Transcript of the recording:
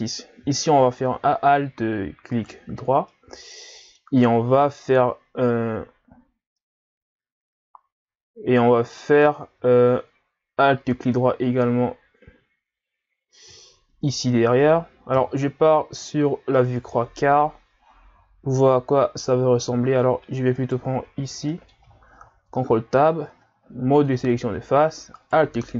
6. Ici, on va faire un Alt, clic droit. Et on va faire Alt, clic droit également ici derrière. Alors, je pars sur la vue croix quart pour voir à quoi ça va ressembler. Alors, je vais plutôt prendre ici, CTRL Tab, mode de sélection de face, Alt, clic